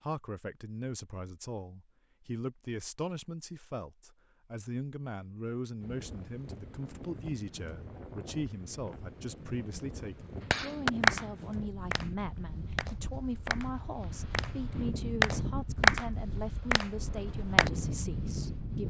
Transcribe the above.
Harker affected no surprise at all. He looked the astonishment he felt as the younger man rose and motioned him to the comfortable easy-chair which he himself had just previously taken. Throwing himself on me like a madman, he tore me from my horse, beat me to his heart's content, and left me in the state your Majesty sees.